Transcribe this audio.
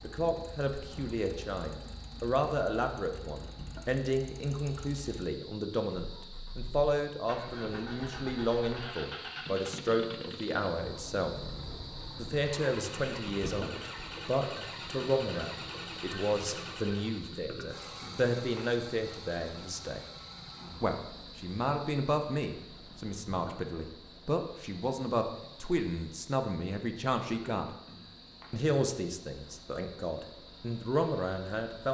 The clock had a peculiar chime, a rather elaborate one, ending inconclusively on the dominant, and followed after an unusually long interval by the stroke of the hour itself. The theatre was 20 years old, but to Romilly it was the new theatre. There had been no theatre there in his day. Well, she might have been above me, said Mrs. March bitterly, but she wasn't above twitting and snubbing me every chance she got. And he was these things, thank God, and Romoran had felt